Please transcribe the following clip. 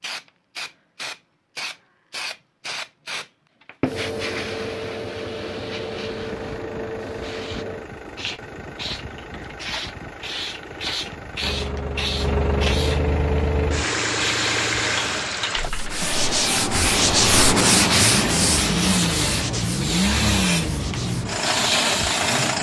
(no speech)